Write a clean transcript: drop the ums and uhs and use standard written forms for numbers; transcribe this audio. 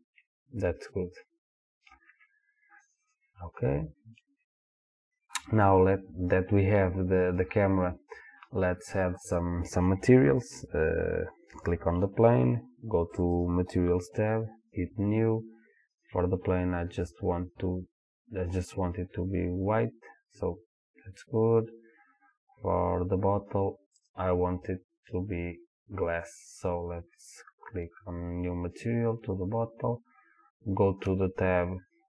That's good. Okay. Now that we have the camera, let's add some materials. Click on the plane, go to Materials tab, hit New. For the plane, I just want it to be white, so that's good. For the bottle, I want it to be glass, so let's click on New Material to the bottle, go to the tab